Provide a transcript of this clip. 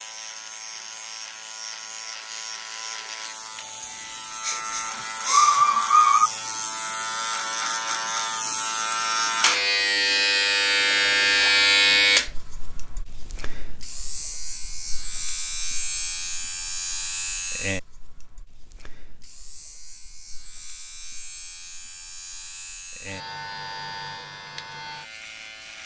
(no speech)